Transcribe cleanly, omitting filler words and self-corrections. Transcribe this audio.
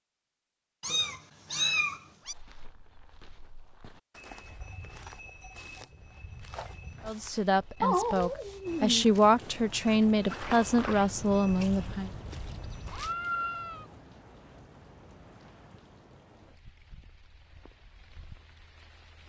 Harold stood up and spoke. As she walked, her train made a pleasant rustle among the pine.